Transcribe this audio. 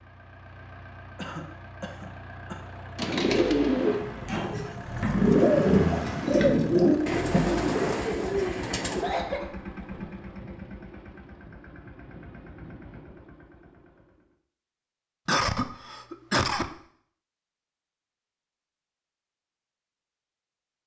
(no speech)